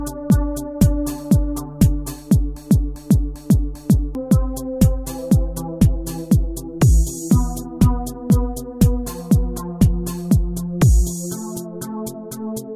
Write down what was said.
(no speech)